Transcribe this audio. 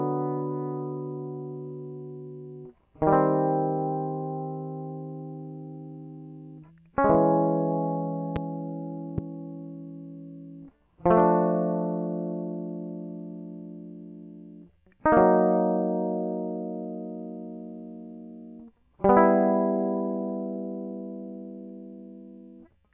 (no speech)